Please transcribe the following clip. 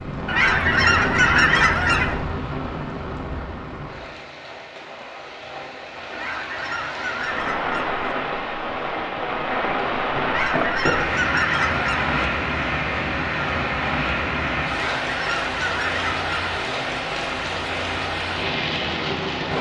(no speech)